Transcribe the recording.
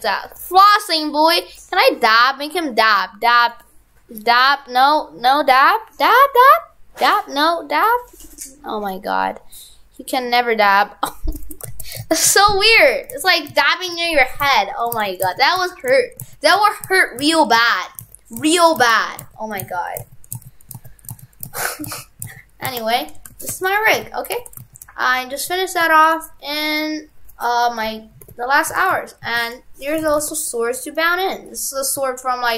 Flossing, boy. Can I dab? Make him dab. Dab. Dab. No. No, dab. Dab, dab. Dab. No, dab. Oh my god. He can never dab. That's so weird. It's like dabbing near your head. Oh my god. That was hurt. That would hurt real bad. Real bad. Oh my god. Anyway, this is my rig, okay? I just finished that off in the last hours. And here's also swords to bound in. This is a sword from like